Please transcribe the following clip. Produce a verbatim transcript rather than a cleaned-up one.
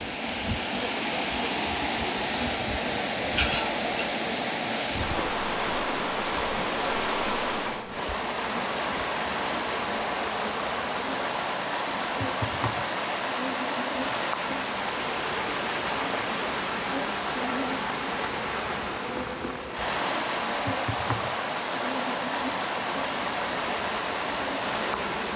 (no speech)